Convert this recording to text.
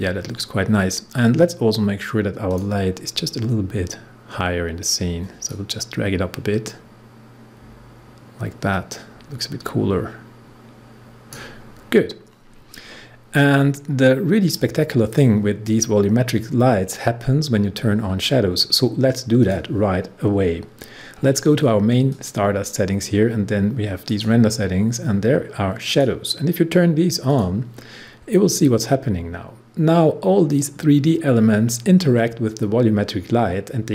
Yeah, that looks quite nice. And let's also make sure that our light is just a little bit higher in the scene. So we'll just drag it up a bit. Like that. Looks a bit cooler. Good. And the really spectacular thing with these volumetric lights happens when you turn on shadows. So let's do that right away. Let's go to our main Stardust settings here, and then we have these render settings, and there are shadows. And if you turn these on, you will see what's happening now. Now all these 3D elements interact with the volumetric light, and they